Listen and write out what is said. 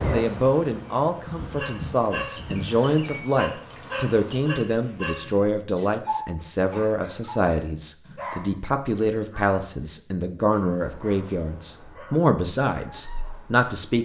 They abode in all comfort and solace and joyance of life, till there came to them the destroyer of delights and severer of societies, the depopulator of palaces, and the garnerer of graveyards. More besides, not to speak